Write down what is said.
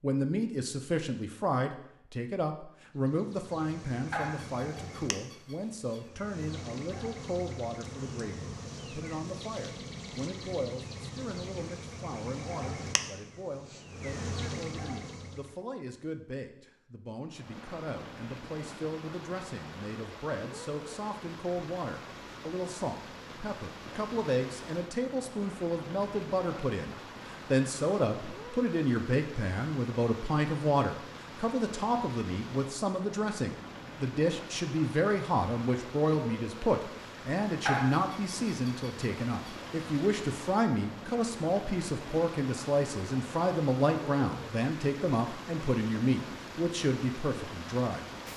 When the meat is sufficiently fried, take it up, remove the frying pan from the fire to cool. When so, turn in a little cold water for the gravy. Put it on the fire. When it boils, stir in a little mixed flour and water. Let it boil. Then pour it over the meat. The fillet is good baked. The bone should be cut out and the place filled with a dressing made of bread soaked soft in cold water. A little salt, pepper, a couple of eggs, and a tablespoonful of melted butter put in. Then sew it up. Put it in your bake pan with about a pint of water. Cover the top of the meat with some of the dressing. The dish should be very hot on which broiled meat is put, and it should not be seasoned till taken up. If you wish to fry meat, cut a small piece of pork into slices and fry them a light brown. Then take them up and put in your meat, which should be perfectly dry.